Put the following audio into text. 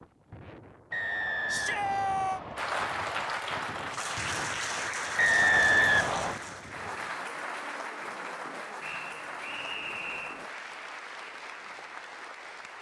(no speech)